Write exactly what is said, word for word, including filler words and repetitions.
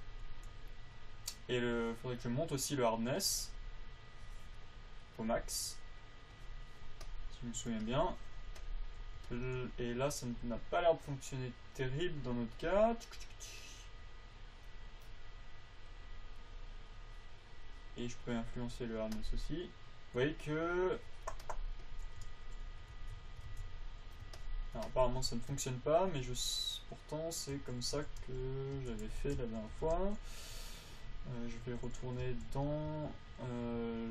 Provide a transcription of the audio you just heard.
Et il faudrait que je monte aussi le hardness au max, si je me souviens bien. Et là, ça n'a pas l'air de fonctionner terrible dans notre cas. Et je peux influencer le hardness aussi. Vous voyez que... Alors, apparemment ça ne fonctionne pas, mais je... pourtant c'est comme ça que j'avais fait la dernière fois. Euh, je vais retourner dans... Euh,